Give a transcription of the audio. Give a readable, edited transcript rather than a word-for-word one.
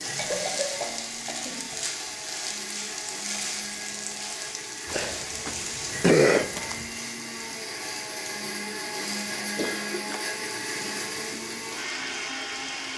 (no speech)